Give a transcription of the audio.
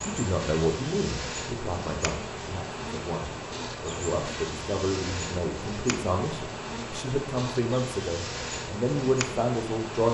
You do not know what you mean, replied my daughter, perhaps at once. But to us, the discovery we had made completes our mission. She had come 3 months ago, and then you would have found us all joined